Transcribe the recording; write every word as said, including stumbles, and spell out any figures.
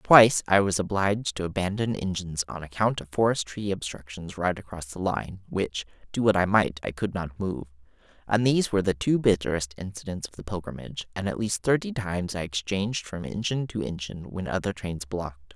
Twice, I was obliged to abandon engines on account of forestry obstructions right across the line, which, do what I might, I could not move. And these were the two bitterest incidents of the pilgrimage, and at least thirty times I exchanged from engine to engine when other trains blocked.